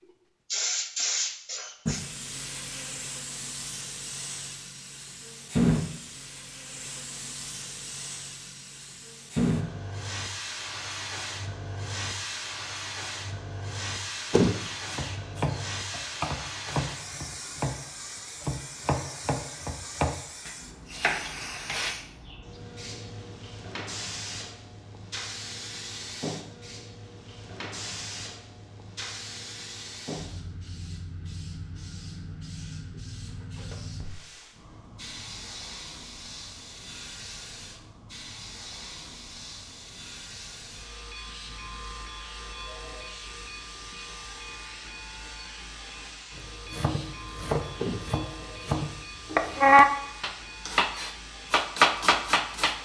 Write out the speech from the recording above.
(no speech)